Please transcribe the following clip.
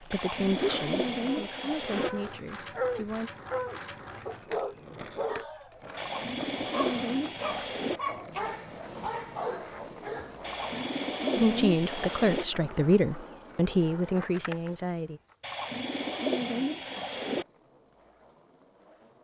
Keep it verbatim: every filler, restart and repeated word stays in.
But the transition from common-sense nature to one... change with the clerk strike the reader, and he with increasing anxiety.